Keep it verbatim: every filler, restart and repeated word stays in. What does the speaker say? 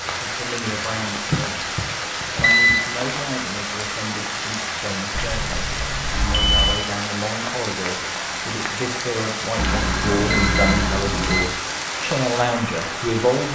Familiar by any chance. And I needed to know why the mother ascended to the stone staircase and made our way down the long corridor with its vista of whitewashed floors and dun-coloured doors, showing a lounger who evolved